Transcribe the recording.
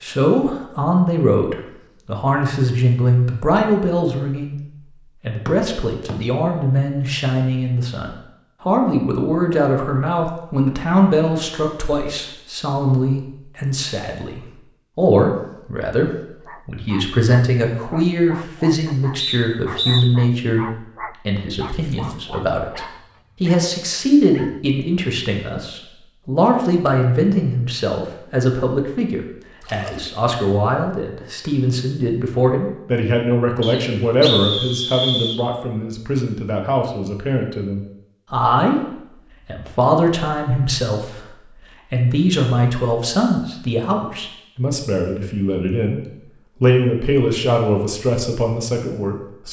So on they rode, the harnesses jingling, the bridle bells ringing, and the breastplates of the armed men shining in the sun. Hardly were the words out of her mouth when the town bells struck twice, solemnly and sadly. Or, rather, when he is presenting a queer, fizzing mixture of human nature and his opinions about it. He has succeeded in interesting us, largely by inventing himself as a public figure, as Oscar Wilde and Stevenson did before him. That he had no recollection whatever of his having been brought from his prison to that house was apparent to them. I am Father Time himself, and these are my 12 sons, the hours. You must bear it if you let it in, laying the palest shadow of a stress upon the second word.